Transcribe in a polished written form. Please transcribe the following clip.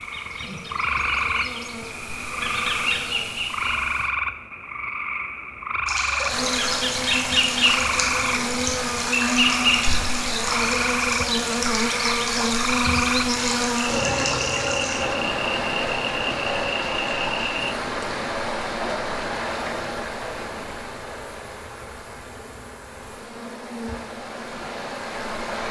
(no speech)